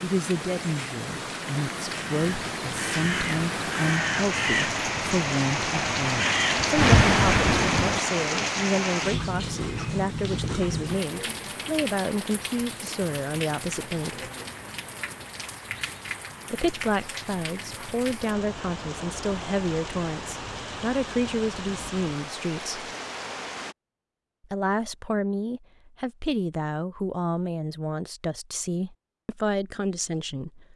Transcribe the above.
It is a deadened word, and its growth is sometimes unhealthy for want of air. Some Russian hobbits with large sails, resembling great boxes, and after which the place was named, lay about in confused disorder on the opposite bank. The pitch-black clouds poured down their contents in still heavier torrents. Not a creature was to be seen in the streets. Alas, poor me, have pity thou, who all man's wants dost see. Defied condescension,